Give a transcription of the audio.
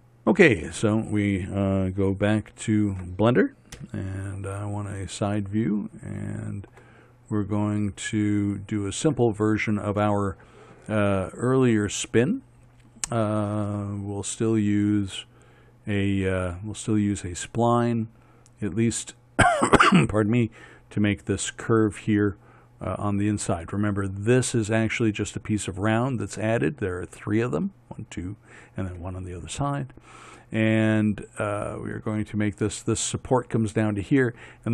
Okay, so we go back to Blender, and I want a side view, and we're going to do a simple version of our earlier spin. We'll still use a spline, at least, pardon me, to make this curve here on the inside. Remember, this is actually just a piece of round that's added. There are 3 of them, 1, 2, and then 1 on the other side. And we are going to make this support comes down to here, and